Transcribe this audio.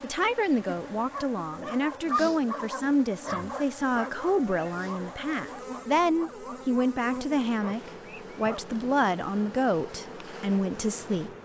The tiger and the goat walked along, and after going for some distance, they saw a cobra lying in the path. Then he went back to the hammock, wiped the blood on the goat, and went to sleep.